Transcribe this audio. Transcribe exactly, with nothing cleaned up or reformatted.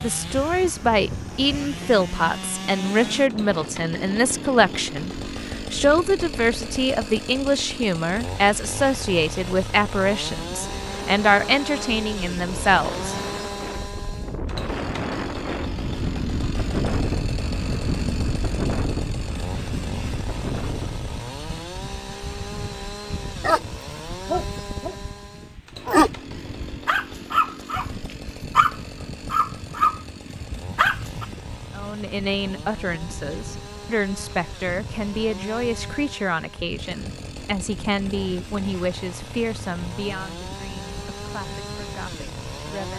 The stories by Eden Phillpotts and Richard Middleton in this collection show the diversity of the English humor as associated with apparitions, and are entertaining in themselves. Own inane utterances. Inspector can be a joyous creature on occasion, as he can be when he wishes fearsome beyond the dreams of classic or gothic revenue.